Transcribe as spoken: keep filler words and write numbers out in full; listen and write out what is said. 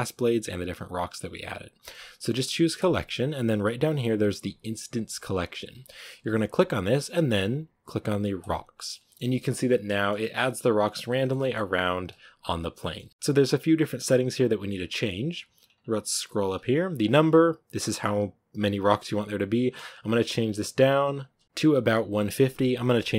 blades and the different rocks that we added. So just choose collection, and then right down here there's the instance collection. You're going to click on this and then click on the rocks. And you can see that now it adds the rocks randomly around on the plane. So there's a few different settings here that we need to change. Let's scroll up here. The number, this is how many rocks you want there to be. I'm going to change this down to about one fifty. I'm going to change